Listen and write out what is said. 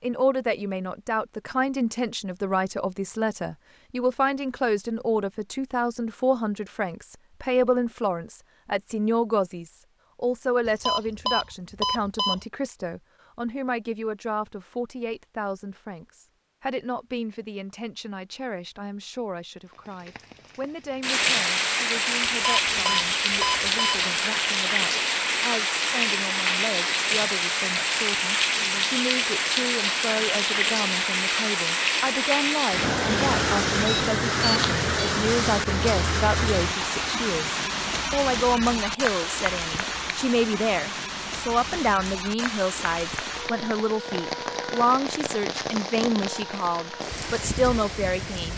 In order that you may not doubt the kind intention of the writer of this letter, you will find enclosed an order for 2,400 francs, payable in Florence, at Signor Gozzi's. Also a letter of introduction to the Count of Monte Cristo, on whom I give you a draft of 48,000 francs. Had it not been for the intention I cherished, I am sure I should have cried. When the dame returned, she resumed her box in which the reaper went rattling about. As, standing on one leg, the other was so much shorter, she moved it to and fro over the garment on the table. I began life, and that after no pleasant fashion, as near as I can guess, about the age of 6 years. While I go among the hills, said Annie, she may be there. So up and down the green hillsides went her little feet. Long she searched, and vainly she called, but still no fairy came.